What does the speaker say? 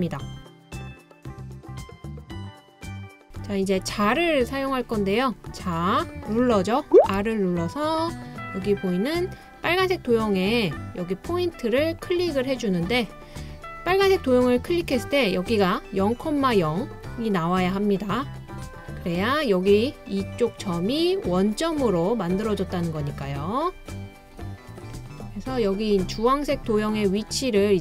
자, 이제 자를 사용할 건데요. 자, 룰러죠. R을 눌러서 여기 보이는 빨간색 도형에 여기 포인트를 클릭을 해주는데, 빨간색 도형을 클릭했을 때 여기가 0,0이 나와야 합니다. 그래야 여기 이쪽 점이 원점으로 만들어졌다는 거니까요. 그래서 여기 주황색 도형의 위치를